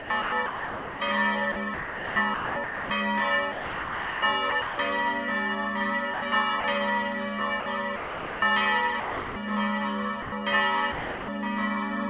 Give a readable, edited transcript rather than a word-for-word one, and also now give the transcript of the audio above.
(no speech)